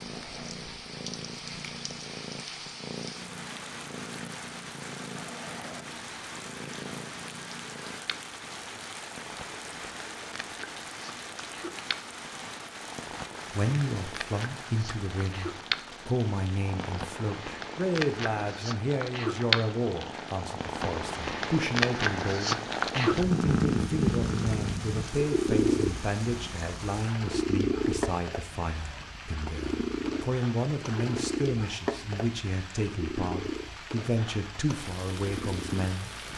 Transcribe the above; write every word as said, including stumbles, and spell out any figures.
When you fly into the wind, call my name and float. Brave lads, and here is your reward, answered the forester, pushing open the door and pointing to the figure of a man with a pale face and bandaged head lying asleep beside the fire in there. For in one of the many skirmishes in which he had taken part, he ventured too far away from his men